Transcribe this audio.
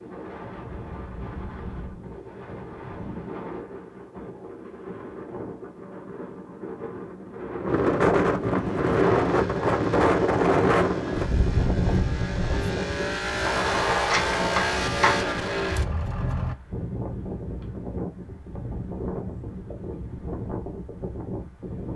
(no speech)